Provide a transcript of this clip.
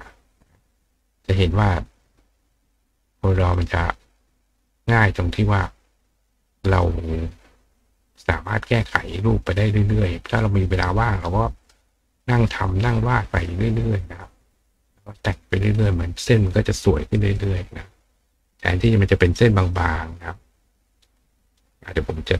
จะเห็นว่าโพลารอยด์มันจะง่ายตรงที่ว่าเราสามารถแก้ไขรูปไปได้เรื่อยๆถ้าเรามีเวลาว่างเราก็นั่งทำนั่งวาดไปเรื่อยๆนะครับก็แต่งไปเรื่อยๆเหมือนเส้นมันก็จะสวยขึ้นเรื่อยๆนะแทนที่มันจะเป็นเส้นบางๆนะครับเดี๋ยวผมจะ